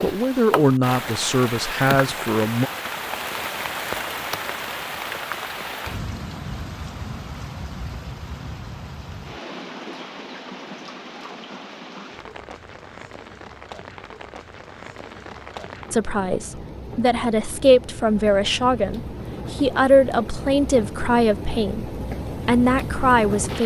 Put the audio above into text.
But whether or not the service has for a surprise that had escaped from Vereshchagin, he uttered a plaintive cry of pain, and that cry was